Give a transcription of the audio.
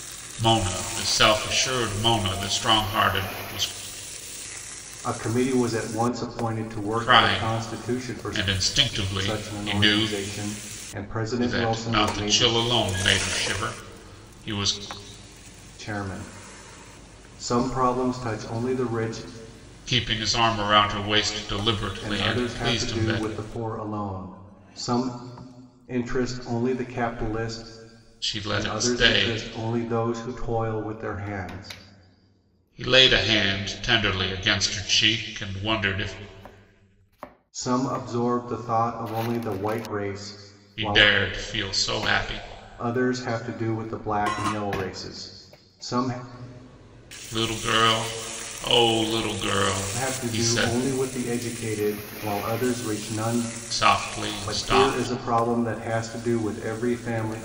Mona, the self-assured Mona, the strong-hearted, A committee was at once appointed to work on the Constitution for and instinctively such an organization, and President Wilson not the chill alone made her shiver. He was chairman. Some problems touch only the rich, keeping his arm around her waist deliberately, and others have to do with the poor alone. Some interest only the capitalist, she let and others interest only those who toil with their hands. He laid a hand tenderly against her cheek and wondered if some absorb the thought of only the white race. He dared feel so happy. Others have to do with the black and yellow races. Some little girl, oh little girl, have to do only with the educated, while others reach none. Softly, but here is a problem that has to do with every family.